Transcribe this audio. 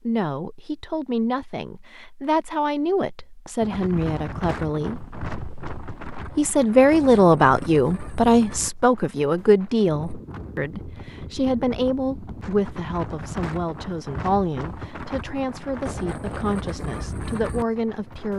No, he told me nothing. That's how I knew it, said Henrietta cleverly. He said very little about you, but I spoke of you a good deal. She had been able, with the help of some well-chosen volume, to transfer the seat of consciousness to the organ of pure